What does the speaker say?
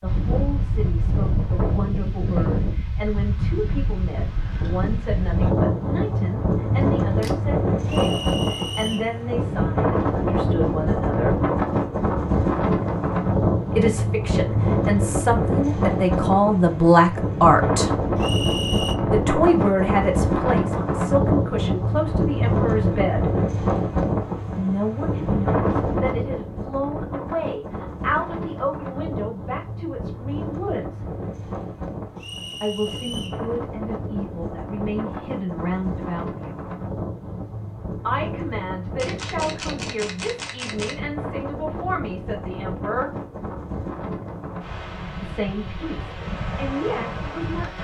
The whole city spoke of the wonderful bird, and when two people met, one said nothing but "Nightin," and the other said "Tail," and then they sighed and understood one another. It is fiction, and something that they call the black art. The toy bird had its place on a silken cushion close to the emperor's bed. No one had noticed that it had flown away out of the open window back to its green woods. I will see good and of evil that remain hidden round about you. I command that it shall come here this evening and sing before me, said the emperor. The same piece, and yet it was not